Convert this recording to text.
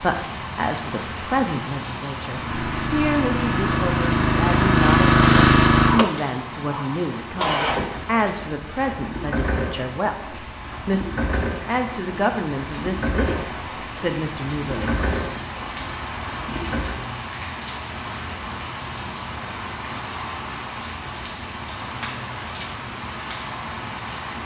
But as for the present legislature, here Mr. Dick Overend sadly nodded his head in advance to what he knew was coming. As for the present legislature, well, as to the government of this city, said Mr. Newberry.